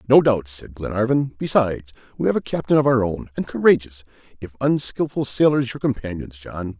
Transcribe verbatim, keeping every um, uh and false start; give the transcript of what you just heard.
"No doubt," said Glenarvan. "Besides, we have a captain of our own, and courageous, if unskilful sailors, your companions, John.